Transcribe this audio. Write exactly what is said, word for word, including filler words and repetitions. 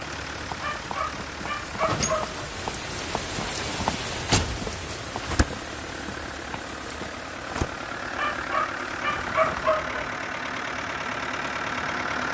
(no speech)